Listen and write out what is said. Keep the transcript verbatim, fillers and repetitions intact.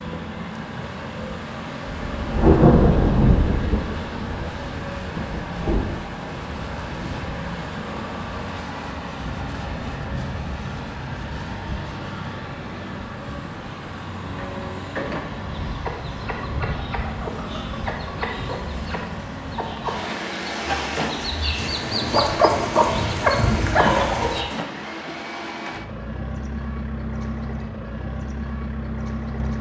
(no speech)